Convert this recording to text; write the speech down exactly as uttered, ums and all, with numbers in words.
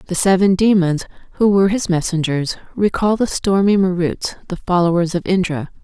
The seven demons, who were his messengers, recall the stormy Maruts, the followers of Indra,